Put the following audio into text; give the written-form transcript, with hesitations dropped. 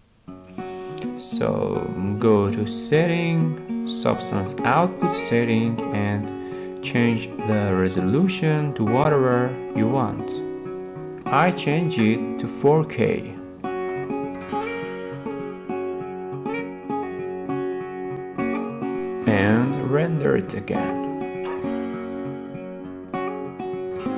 So go to setting, substance output setting, and change the resolution to whatever you want. I change it to 4K. And render it again.